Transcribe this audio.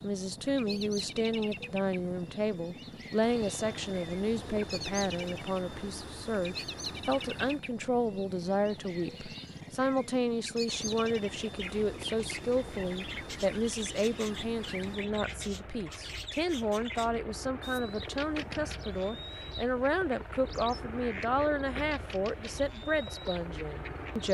Mrs. Toomey, who was standing at the dining room table, laying a section of a newspaper pattern upon a piece of serge, felt an uncontrollable desire to weep. Simultaneously, she wondered if she could do it so skillfully that Mrs. Abram Pantin would not see the piece. Tinhorn thought it was some kind of a Tony Cuspidor, and a roundup cook offered me $1.50 for it to set bread sponge in.